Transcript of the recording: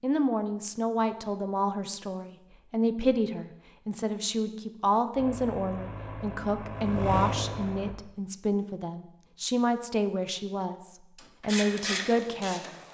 In the morning Snow White told them all her story, and they pitied her, and said if she would keep all things in order, and cook and wash and knit and spin for them, she might stay where she was, and they would take good care of her.